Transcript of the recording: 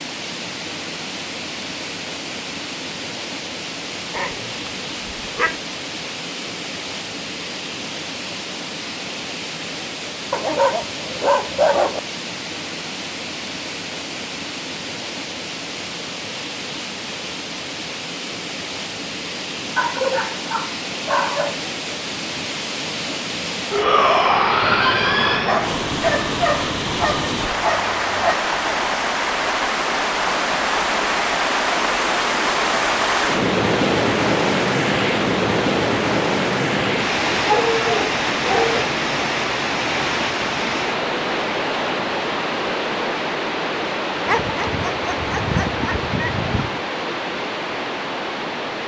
(no speech)